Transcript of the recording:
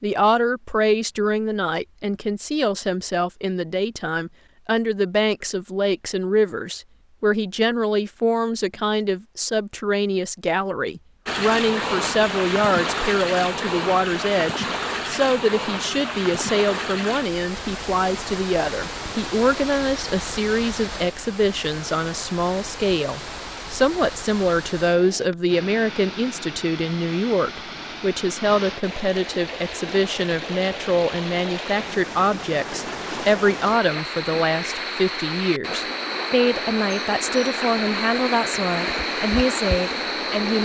The otter preys during the night and conceals himself in the daytime under the banks of lakes and rivers, where he generally forms a kind of subterraneous gallery, running for several yards parallel to the water's edge, so that if he should be assailed from one end, he flies to the other. He organized a series of exhibitions on a small scale, somewhat similar to those of the American Institute in New York, which has held a competitive exhibition of natural and manufactured objects every autumn for the last 50 years. Bade a knight that stood afore him handle that sword, and he essayed, and he